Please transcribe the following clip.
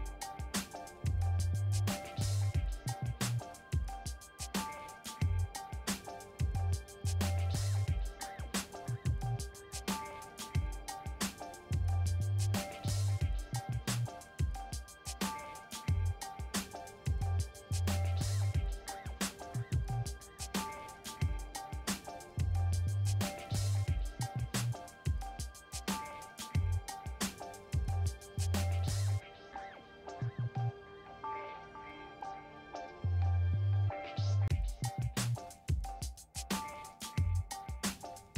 (no speech)